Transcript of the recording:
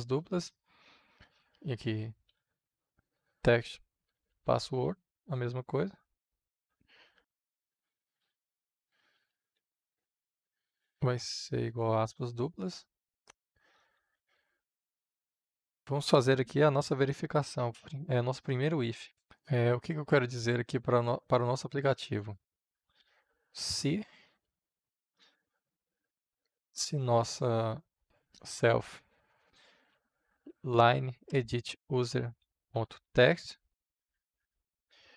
duplas. E aqui, text, password, a mesma coisa. Vai ser igual a aspas duplas. Vamos fazer aqui a nossa verificação, nosso primeiro if. O que eu quero dizer aqui para o nosso aplicativo? Se nossa self line edit user.text